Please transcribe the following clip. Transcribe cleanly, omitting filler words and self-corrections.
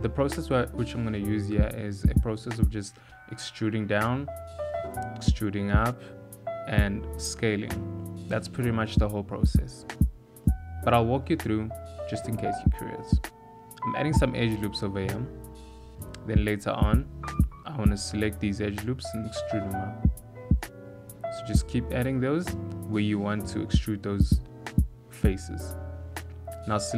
The process which I'm going to use here is a process of just extruding down, extruding up, and scaling. That's pretty much the whole process, but I'll walk you through just in case you're curious. I'm adding some edge loops over here. Then later on, I want to select these edge loops and extrude them up. So just keep adding those where you want to extrude those faces. Now